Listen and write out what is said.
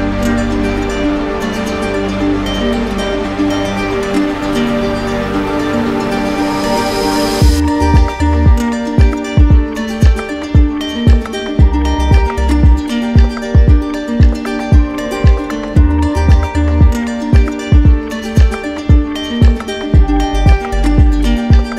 (no speech)